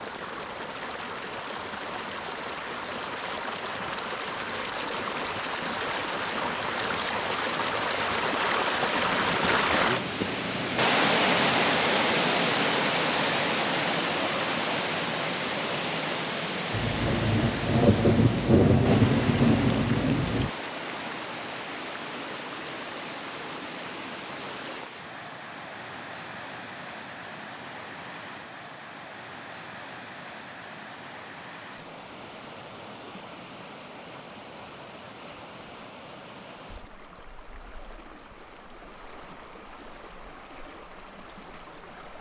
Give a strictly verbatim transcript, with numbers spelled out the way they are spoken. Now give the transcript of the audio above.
(no speech)